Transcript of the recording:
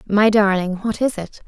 My darling, what is it?